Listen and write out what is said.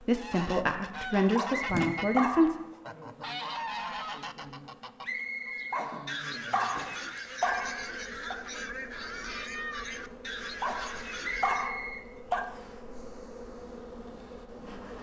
This simple act renders the spinal cord insensitive.